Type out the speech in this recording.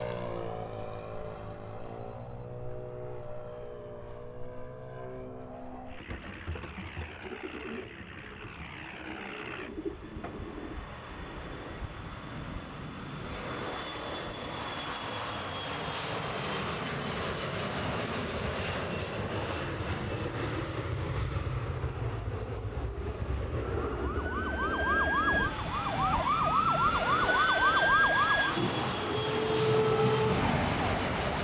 (no speech)